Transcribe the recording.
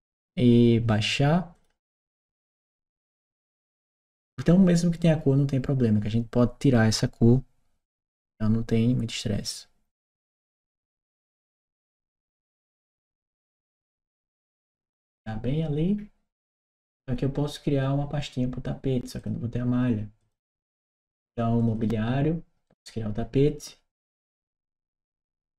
e baixar. Então, mesmo que tenha cor, não tem problema, que a gente pode tirar essa cor. Então, não tem muito estresse. Tá bem ali. Aqui eu posso criar uma pastinha para o tapete, só que eu não vou ter a malha. Então, o mobiliário, posso criar o tapete.